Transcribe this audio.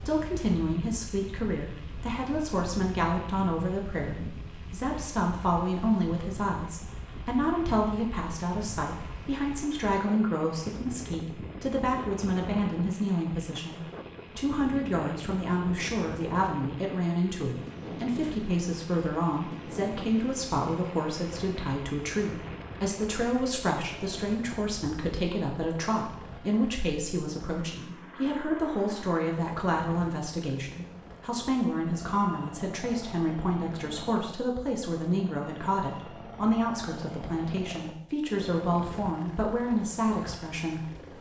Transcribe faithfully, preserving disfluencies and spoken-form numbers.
Still continuing his fleet career, the headless horseman galloped on over the prairie, Zeb Stump following only with his eyes; and not until he had passed out of sight behind some straggling groves of mesquite did the backwoodsman abandon his kneeling position. Two hundred yards from the embouchure of the avenue it ran into it; and fifty paces further on, Zeb came to a spot where the horse had stood tied to a tree. As the trail was fresh, the strange horseman could take it up at a trot in which pace he was approaching. He had heard the whole story of that collateral investigation: how Spangler and his comrades had traced Henry Poindexter's horse to the place where the negro had caught it on the outskirts of the plantation. Features are well formed, but wearing a sad expression.